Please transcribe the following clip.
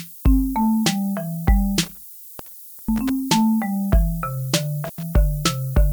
(no speech)